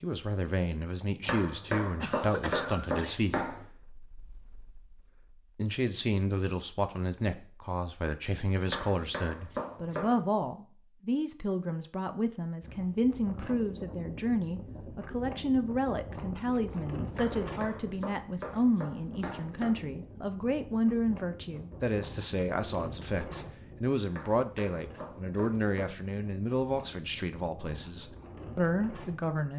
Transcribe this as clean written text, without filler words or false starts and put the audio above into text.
He was rather vain of his neat shoes, too, and doubtless stunted his feet. And she had seen the little spot on his neck caused by the chafing of his collar stud. But above all, these pilgrims brought with them as convincing proofs of their journey a collection of relics and talismans such as are to be met with only in Eastern countries, of great wonder and virtue. That is to say, I saw its effects, and it was in broad daylight, on an ordinary afternoon, in the middle of Oxford Street, of all places. Sir, the governess